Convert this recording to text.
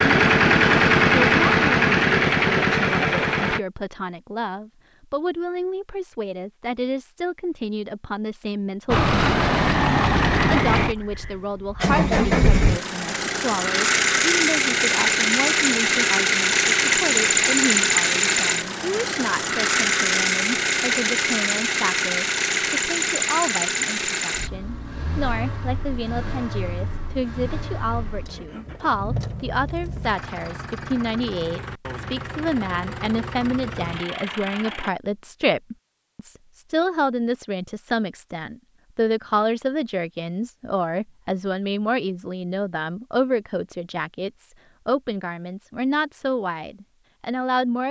He is not merely declaration of it in pure Platonic love, but would willingly persuade us that it is still continued upon the same mental principle, a doctrine which the world will hardly be credulous enough to swallow, even though he could offer more convincing arguments to support it than he has already done. We wish not, says St. Jerome, like the declaimer in Sappho, to paint to all vice and imperfection, nor, like the venal panegyrist, to exhibit to all virtue. Paul, the author of Satires, 1598, speaks of a man, an effeminate dandy, as wearing a partlet strip, still held in this reign to some extent, though the collars of the jerkins, or, as one may more easily know them, overcoats or jackets, open garments, were not so wide, and allowed more